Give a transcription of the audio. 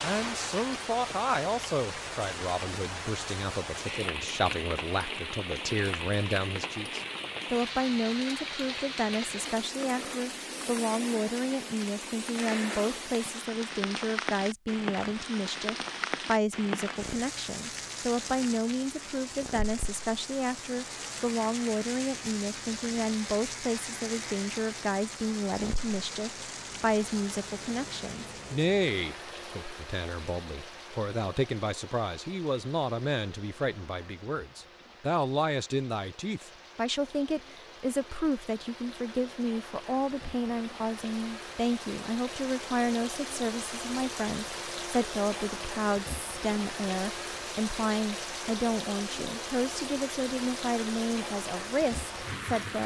And so thought I also, cried Robin Hood, bursting out of the thicket and shouting with laughter till the tears ran down his cheeks. Philip by no means approved of Venice, especially after the long loitering at Ennis, thinking that in both places there was danger of Guy's being led into mischief by his musical connection. Philip by no means approved of Venice, especially after the long loitering at Ennis, thinking that in both places there was danger of Guy's being led into mischief by his musical connection. Nay, quoth the tanner boldly, for thou taken by surprise, he was not a man to be frightened by big words. Thou liest in thy teeth. I shall think it is a proof that you can forgive me for all the pain I am causing you. Thank you. I hope to require no such services of my friends, said Philip with a proud, stem air, implying, I don't want you. Chose to give it so dignified a name as a risk, said Philip.